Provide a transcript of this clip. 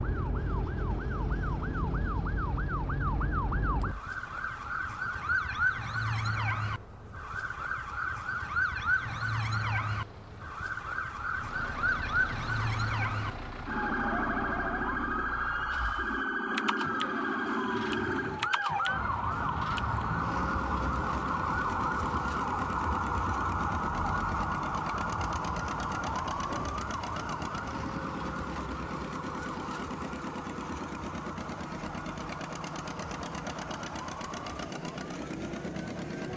(no speech)